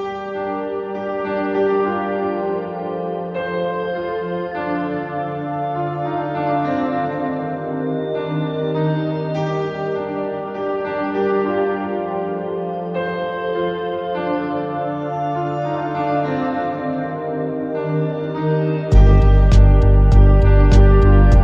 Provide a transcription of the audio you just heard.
(no speech)